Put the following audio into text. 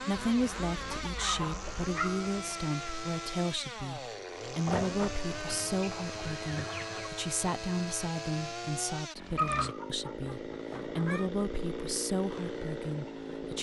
Nothing was left to each sheep but a wee little stump where a tail should be, and little Bo Peep was so heartbroken that she sat down beside them and sobbed bitterly. And little Bo Peep was so heartbroken